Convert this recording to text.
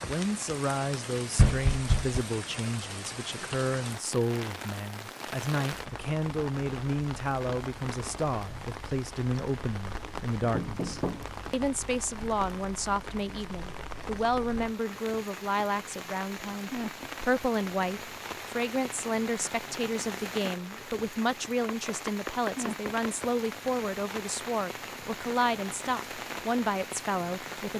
Whence arise those strange visible changes which occur in the soul of man? At night, a candle made of neem tallow becomes a star if placed in an opening in the darkness. Even space of lawn one soft May evening, the well-remembered grove of lilacs at Roundtown, purple and white, fragrant, slender spectators of the game, but with much real interest in the pellets as they run slowly forward over the sward, or collide and stop, one by its fellow, with a